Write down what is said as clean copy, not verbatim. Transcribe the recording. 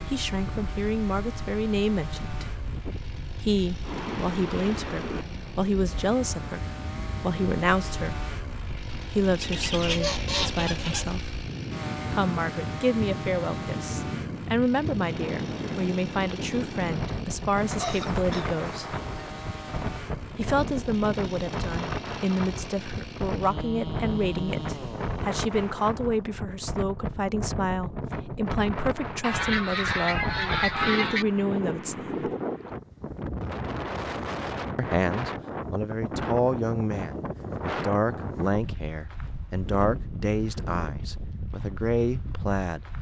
he shrank from hearing Margaret's very name mentioned. While he blamed her, while he was jealous of her, while he renounced her, he loved her sorely, in spite of himself. Come, Margaret, give me a farewell kiss. And remember, my dear, where you may find a true friend as far as his capability goes. He felt as the mother would have done, in the midst of her rocking it and raiding it, had she been called away before her slow, confiding smile, implying perfect trust in the mother's love, had proved the renewing of its love. Her hand on a very tall young man, with dark, lank hair, and dark, dazed eyes, with a gray plaid